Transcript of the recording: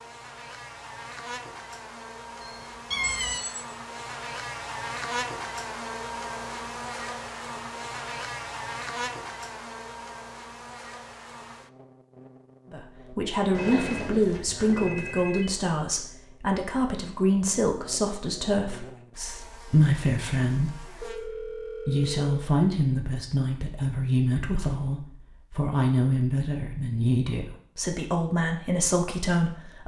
which had a roof of blue sprinkled with golden stars, and a carpet of green silk soft as turf. My fair friend, ye shall find him the best knight that ever ye met withal, for I know him better than ye do, said the old man in a sulky tone,